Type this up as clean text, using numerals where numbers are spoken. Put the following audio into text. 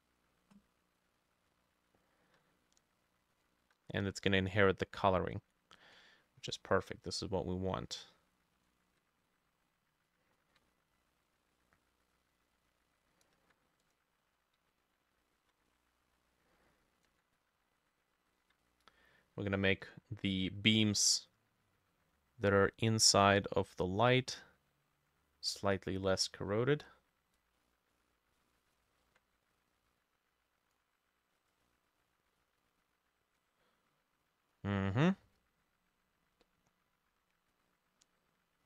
And it's going to inherit the coloring, which is perfect. This is what we want. We're going to make the beams that are inside of the light slightly less corroded.